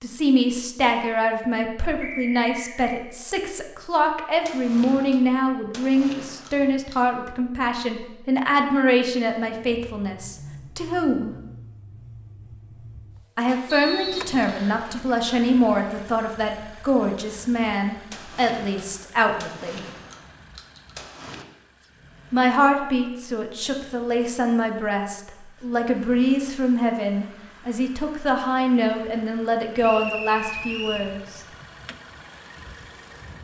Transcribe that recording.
to see me stagger out of my perfectly nice bed at 6 o'clock every morning now would wring the sternest heart with compassion and admiration at my faithfulness. To whom? I have firmly determined not to blush any more at the thought of that gorgeous man, at least outwardly. My heart beat so it shook the lace on my breast, like a breeze from heaven, as he took the high note and then let it go on the last few words.